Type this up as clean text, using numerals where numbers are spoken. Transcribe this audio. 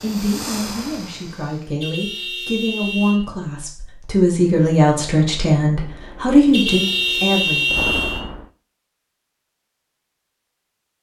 "Indeed, my dear," she cried gaily, giving a warm clasp to his eagerly outstretched hand. "How do you do everything?"